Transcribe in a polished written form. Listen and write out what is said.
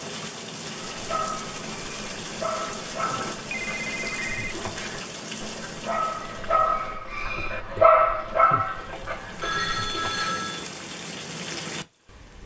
(no speech)